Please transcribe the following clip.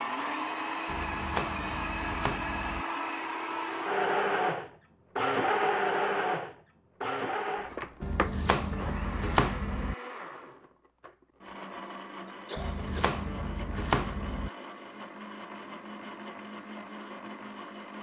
(no speech)